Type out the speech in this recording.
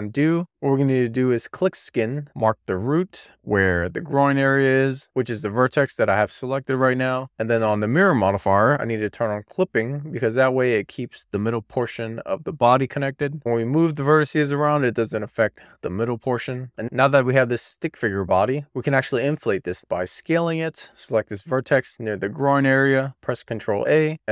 do. What we're going to need to do is click skin, mark the root where the groin area is, which is the vertex that I have selected right now. And then on the mirror modifier, I need to turn on clipping because that way it keeps the middle portion of the body connected. When we move the vertices around, it doesn't affect the middle portion. And now that we have this stick figure body, we can actually inflate this by scaling it. Select this vertex near the groin area, press Ctrl A.